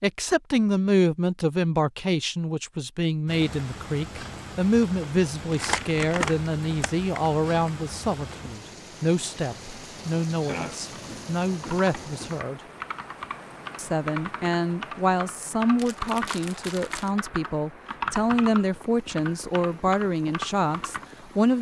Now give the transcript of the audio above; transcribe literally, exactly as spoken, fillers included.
Excepting the movement of embarkation which was being made in the creek, a movement visibly scared and uneasy, all around was solitude. No step, no noise, no breath was heard. Seven, and while some were talking to the townspeople, telling them their fortunes or bartering in shops, one of